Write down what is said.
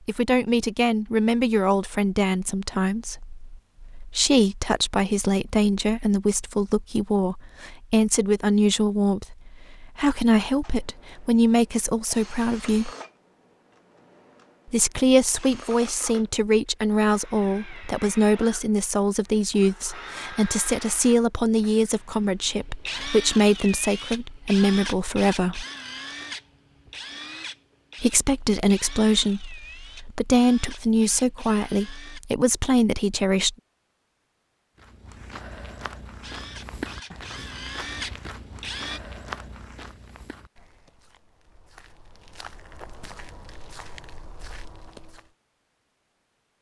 If we don't meet again, remember your old friend Dan sometimes." She, touched by his late danger and the wistful look he wore, answered with unusual warmth, "How can I help it, when you make us all so proud of you?" This clear, sweet voice seemed to reach and rouse all that was noblest in the souls of these youths, and to set a seal upon the years of comradeship, which made them sacred and memorable forever. He expected an explosion, but Dan took the news so quietly, it was plain that he cherished.